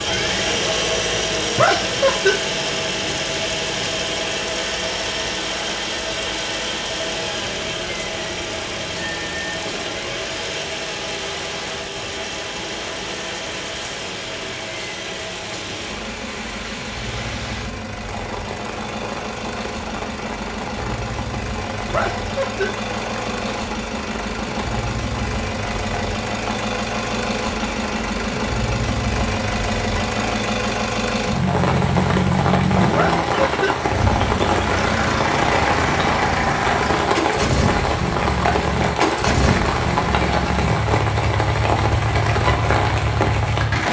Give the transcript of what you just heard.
(no speech)